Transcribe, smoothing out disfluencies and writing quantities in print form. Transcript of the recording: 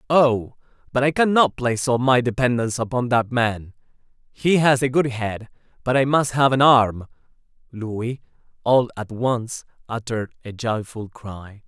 Oh, but I cannot place all my dependence upon that man. He has a good head, but I must have an arm." Louis, all at once, uttered a joyful cry.